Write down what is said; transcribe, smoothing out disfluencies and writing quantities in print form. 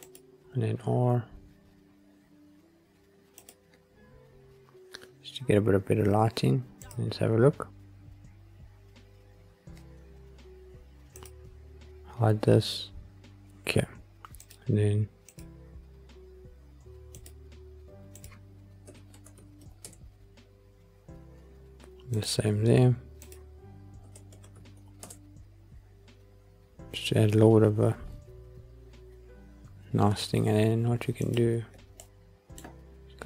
and then R, just to get a bit of better lighting. Let's have a look. Hide this. Okay, and then the same there. Just add a little bit of a nice thing, and then what you can do